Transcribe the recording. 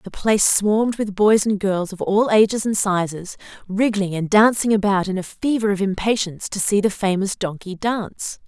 The place swarmed with boys and girls of all ages and sizes, wriggling and dancing about in a fever of impatience to see the famous donkey dance.